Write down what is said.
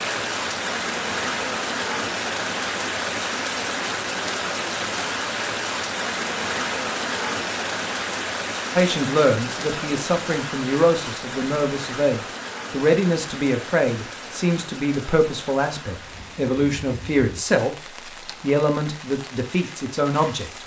The patient learns that he is suffering from neurosis of the nervus vague. The readiness to be afraid seems to be the purposeful aspect, evolution of fear itself, the element that defeats its own object.